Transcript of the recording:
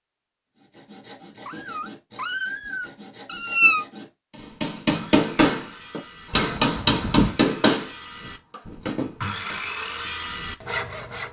(no speech)